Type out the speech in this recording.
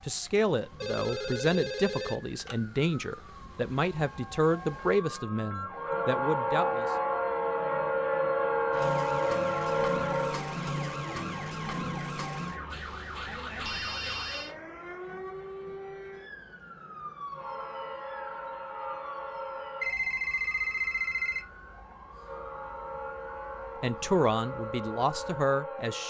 To scale it, though, presented difficulties and danger that might have deterred the bravest of men, that would doubtless... and Turon would be lost to her as